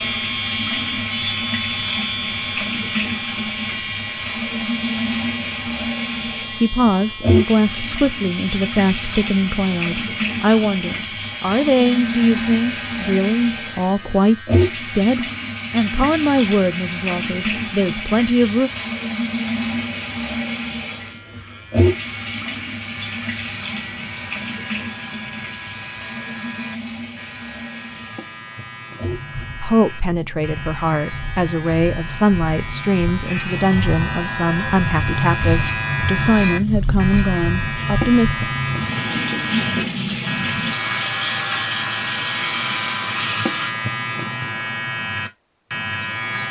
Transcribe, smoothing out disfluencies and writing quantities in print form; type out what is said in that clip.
He paused, and glanced swiftly into the fast-thickening twilight. I wonder, are they, do you think, really all quite dead? And upon my word, Mrs. Lawford, there's plenty of room. Hope penetrated her heart as a ray of sunlight streams into the dungeon of some unhappy captive. Dr. Simon had come and gone, optimistic.